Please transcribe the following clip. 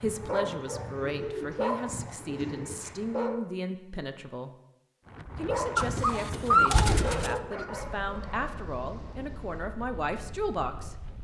His pleasure was great, for he has succeeded in stinging the impenetrable. Can you suggest any explanation for the fact that it was found, after all, in a corner of my wife's jewel box?